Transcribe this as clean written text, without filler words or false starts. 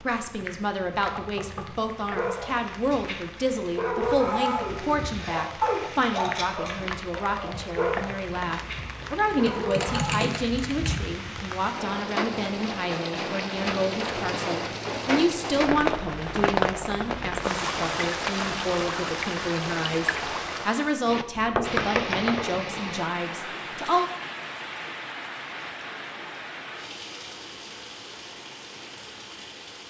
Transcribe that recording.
Grasping his mother about the waist with both arms, Tad whirled her dizzily the full length of the porch and back, finally dropping her into a rocking chair with a merry laugh. Arriving at the woods, he tied Ginny to a tree and walked on around a bend in the highway where he unrolled his parcel. "And you still want a pony, do you, my son?" asked Mrs. Buckles, leaning forward with a twinkle in her eyes. As a result, Tad was the butt of many jokes and jibes.